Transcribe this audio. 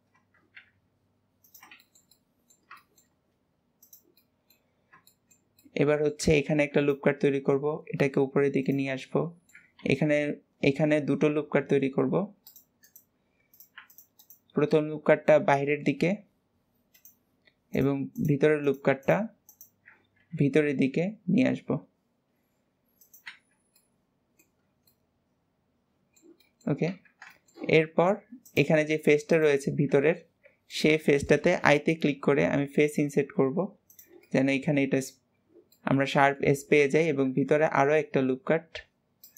এবার হচ্ছে এখানে একটা লুপ কাট তৈরি করব, এটাকে উপরের দিকে নিয়ে আসব, এখানে দুটো লুপ কাট তৈরি করব। প্রথম লুপ কাটটা বাইরের দিকে এবং ভিতরের লুপ কাটটা ভিতরের দিকে নিয়ে আসব। ওকে, এরপর এখানে যে ফেসটা রয়েছে ভিতরের, সেই ফেসটাতে আইতে ক্লিক করে আমি ফেস ইনসার্ট করব, যেন এখানে এটা আমরা শার্প এস পেয়ে যাই এবং ভিতরে আরও একটা লুপ কাট